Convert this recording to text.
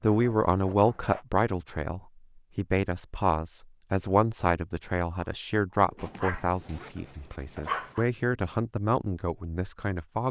Though we were on a well cut bridle trail, he bade us pause, as one side of the trail had a sheer drop of 4,000 feet in places. "Way here to hunt the mountain goat in this kind of fog?"